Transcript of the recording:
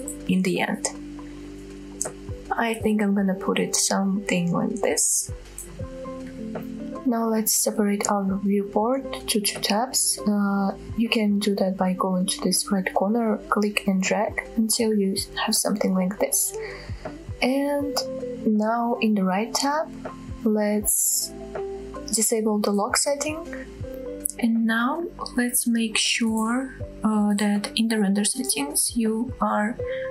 in the end. I think I'm gonna put it something like this. Now let's separate our viewport to 2 tabs. You can do that by going to this right corner, click and drag until you have something like this. And now in the right tab, let's disable the lock setting. And now let's make sure that in the render settings you are